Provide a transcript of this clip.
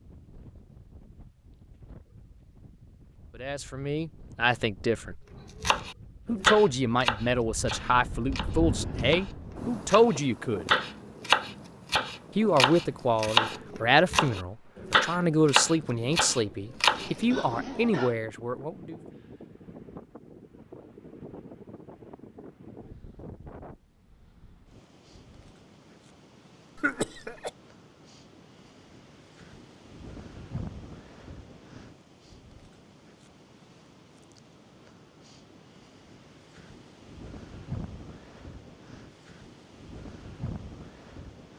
But as for me, I think different. Who told you might meddle with such highfalutin fools, hey? Who told you could? You are with Equality, or at a funeral, or trying to go to sleep when you ain't sleepy. If you are anywhere where it won't do...